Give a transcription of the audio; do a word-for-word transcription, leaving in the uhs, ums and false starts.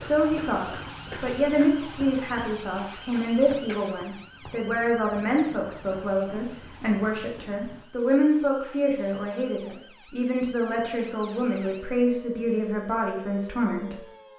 So he thought, but yet amidst these happy thoughts came in this evil one, that whereas all the men folk spoke well of her, and worshipped her, the women folk feared her or hated her, even to the lecherous old woman who had praised the beauty of her body for his torment.